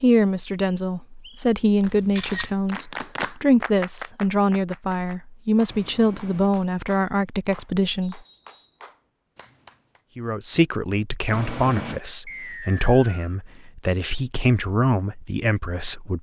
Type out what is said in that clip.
"Here, Mr. Denzil," said he in good-natured tones, "drink this, and draw near the fire. You must be chilled to the bone after our Arctic expedition." He wrote secretly to Count Boniface, and told him that if he came to Rome the Empress would